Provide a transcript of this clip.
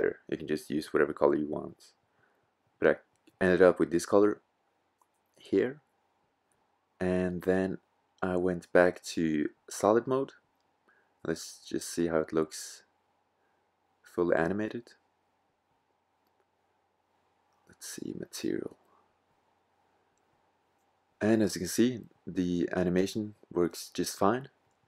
You can just use whatever color you want. But I ended up with this color here, and then I went back to solid mode. Let's just see how it looks fully animated. Let's see, material. And as you can see, the animation works just fine.